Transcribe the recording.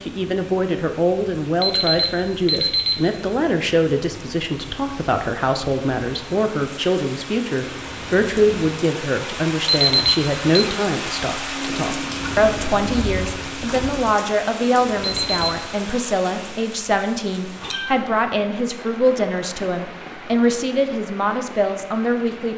She even avoided her old and well-tried friend Judith, and if the latter showed a disposition to talk about her household matters or her children's future, Gertrude would give her to understand that she had no time to stop to talk. For 20 years, had been the lodger of the elder Miss Gower, and Priscilla, aged 17, had brought in his frugal dinners to him, and receipted his modest bills on their weekly